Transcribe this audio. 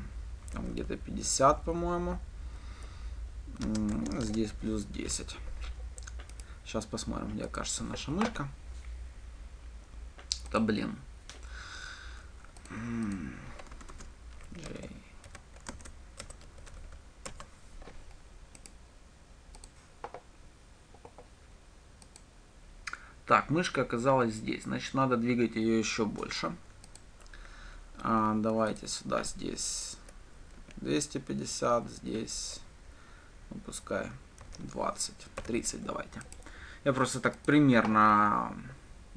Там где-то 50, по-моему. Здесь плюс 10. Сейчас посмотрим, где окажется наша мышка. Да блин. J. Так, мышка оказалась здесь. Значит, надо двигать ее еще больше. Давайте сюда, здесь 250, здесь, ну, пускай 20, 30 давайте. Я просто так примерно